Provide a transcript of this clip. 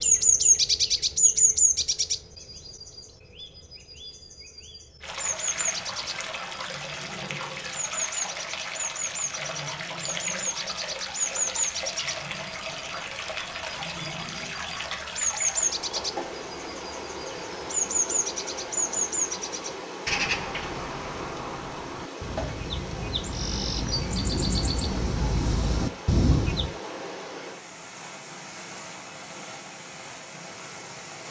(no speech)